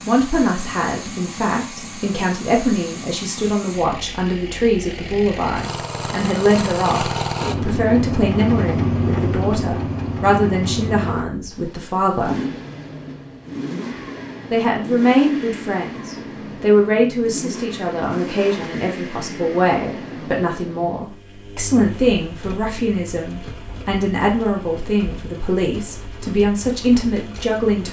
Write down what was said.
Montparnasse had, in fact, encountered Éponine as she stood on the watch under the trees of the boulevard, and had led her off, preferring to play Nemorin with the daughter rather than Schinderhannes with the father. They had remained good friends. They were ready to assist each other on occasion in every possible way, but nothing more. Excellent thing for ruffianism, and an admirable thing for the police, to be on such intimate juggling